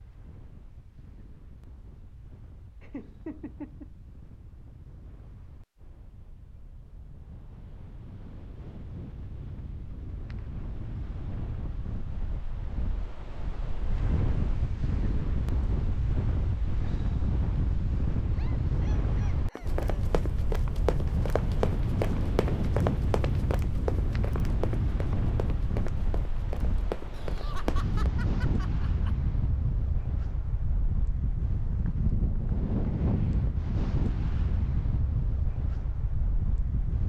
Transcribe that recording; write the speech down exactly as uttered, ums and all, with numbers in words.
(no speech)